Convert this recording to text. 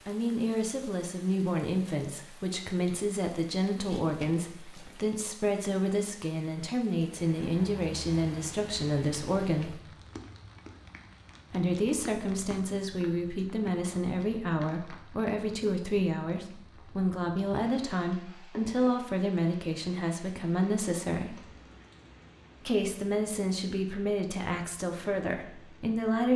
Erysipelas of newborn infants, which commences at the genital organs, then spreads over the skin and terminates in the induration and destruction of this organ. Under these circumstances, we repeat the medicine every hour or every 2 or 3 hours, 1 globule at a time, until all further medication has become unnecessary. In case the medicine should be permitted to act still further. In the latter